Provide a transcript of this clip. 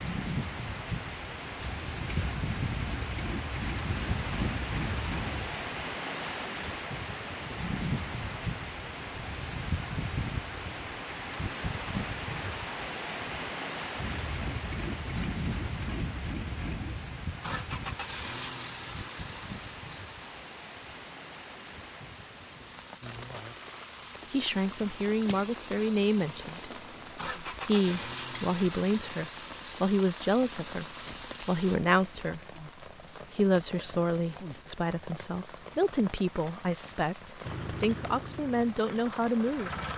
He shrank from hearing Margaret's very name mentioned. He, while he blamed her, while he was jealous of her, while he renounced her, he loves her sorely, spite of himself. Milton people, I suspect, think Oxford men don't know how to move.